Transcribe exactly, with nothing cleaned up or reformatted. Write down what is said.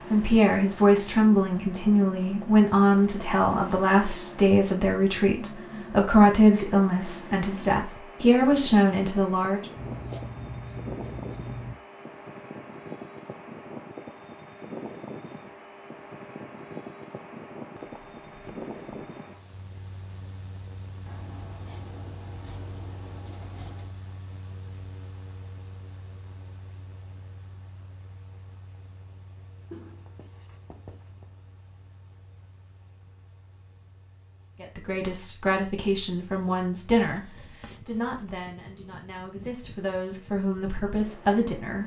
And Pierre, his voice trembling continually, went on to tell of the last days of their retreat, of Karatev's illness and his death. Pierre was shown into the large get the greatest gratification from one's dinner, did not then and do not now exist for those for whom the purpose of a dinner